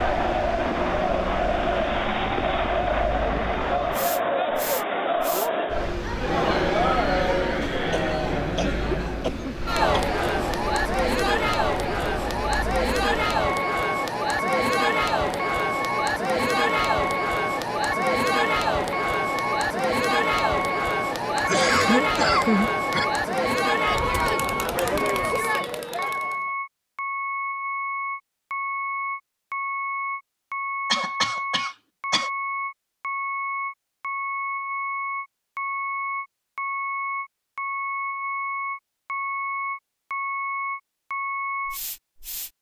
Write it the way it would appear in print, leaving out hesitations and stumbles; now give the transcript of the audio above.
(no speech)